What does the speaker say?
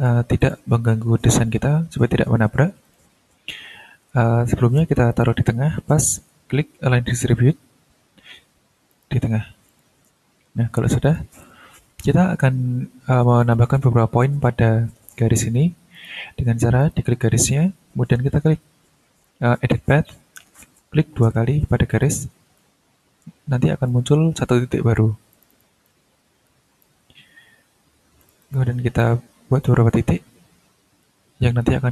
tidak mengganggu desain kita supaya tidak menabrak. Sebelumnya kita taruh di tengah, pas, klik Align Distribute di tengah. Nah, kalau sudah, kita akan menambahkan beberapa poin pada garis ini dengan cara diklik garisnya, kemudian kita klik Edit Path, klik 2 kali pada garis, nanti akan muncul 1 titik baru. Kemudian kita buat beberapa titik yang nanti akan